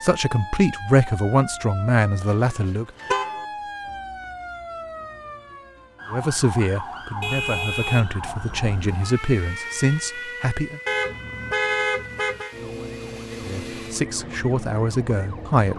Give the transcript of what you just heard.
Such a complete wreck of a once strong man as the latter looked, however severe, could never have accounted for the change in his appearance, since, happy 6 short hours ago, Hyatt